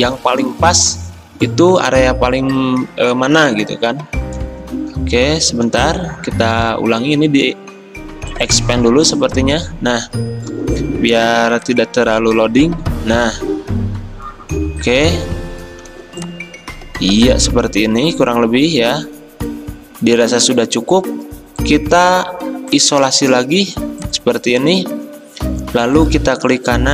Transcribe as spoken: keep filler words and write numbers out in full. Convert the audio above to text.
yang paling pas itu area paling eh, mana gitu kan. Oke, sebentar kita ulangi, ini di expand dulu sepertinya. Nah, biar tidak terlalu loading. Nah, oke, iya seperti ini kurang lebih ya. Dirasa sudah cukup, kita isolasi lagi seperti ini, lalu kita klik kanan.